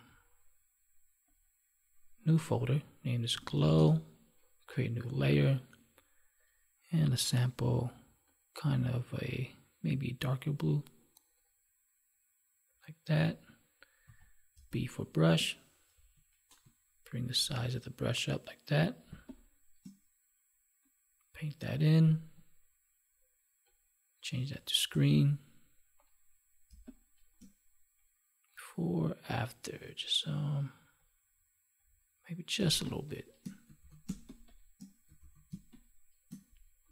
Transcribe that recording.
New folder, name this glow, create a new layer, and a sample kind of maybe a darker blue, like that. B for brush, bring the size of the brush up like that, paint that in, change that to screen. Before, after, just maybe just a little bit.